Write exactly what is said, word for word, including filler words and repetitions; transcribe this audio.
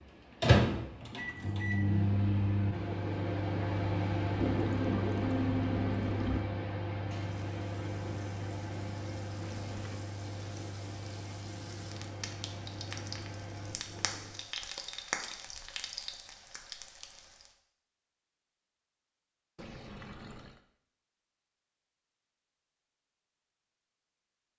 (no speech)